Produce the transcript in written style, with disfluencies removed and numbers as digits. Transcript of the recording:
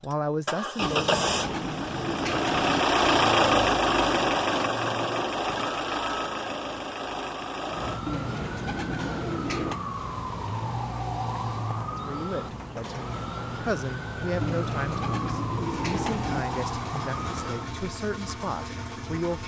While I was dusting where you live, but to me, cousin, we have no time to lose. Please be so kind as to conduct Miss Lake to a certain spot where you will